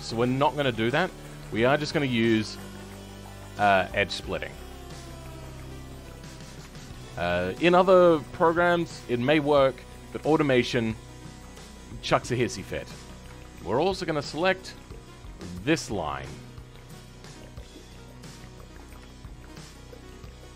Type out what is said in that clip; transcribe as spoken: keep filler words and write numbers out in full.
So we're not going to do that. We are just going to use uh, edge splitting. Uh, in other programs, it may work, but Automation chucks a hissy fit. We're also going to select this line.